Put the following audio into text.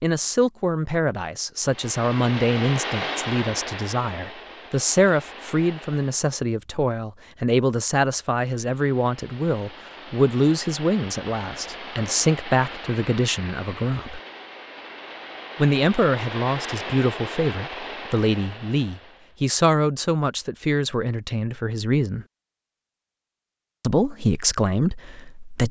In a silkworm paradise, such as our mundane instincts lead us to desire, the seraph, freed from the necessity of toil, and able to satisfy his every want at will, would lose his wings at last, and sink back to the condition of a grub. When the emperor had lost his beautiful favorite, the lady Li, he sorrowed so much that fears were entertained for his reason. "He exclaimed, that